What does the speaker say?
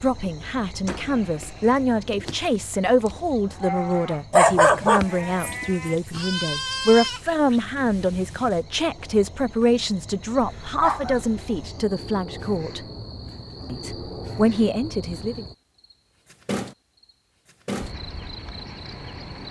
Dropping hat and canvas, Lanyard gave chase and overhauled the marauder as he was clambering out through the open window, where a firm hand on his collar checked his preparations to drop 6 feet to the flagged court. When he entered his living